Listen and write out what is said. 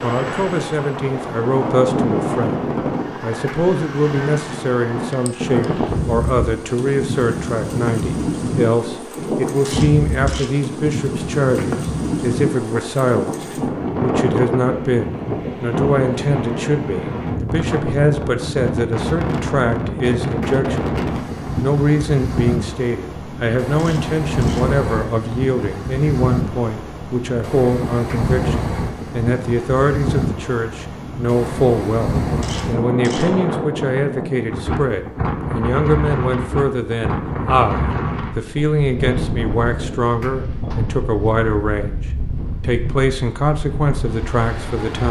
On October 17th, I wrote thus to a friend. I suppose it will be necessary in some shape or other to reassert Tract 90, else it will seem after these bishops' charges as if it were silenced, which it has not been, nor do I intend it should be. The bishop has but said that a certain tract is objectionable, no reason being stated. I have no intention whatever of yielding any one point which I hold on conviction, and that the authorities of the Church know full well. And when the opinions which I advocated spread, and younger men went further than I, the feeling against me waxed stronger and took a wider range. Take place in consequence of the tracts for the time.